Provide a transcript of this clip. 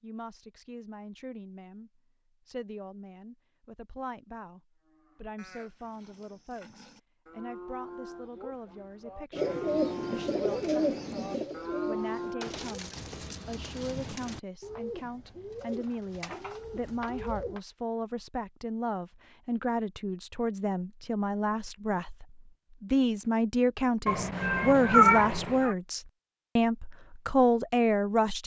"You must excuse my intruding, ma'am," said the old man, with a polite bow, "but I'm so fond of little folks, and I've brought this little girl of yours a picture, and she will accompany me when that day comes. Assure the Countess and Count and Amelia that my heart was full of respect and love and gratitude towards them till my last breath." These, my dear Countess, were his last words. A damp, cold air rushed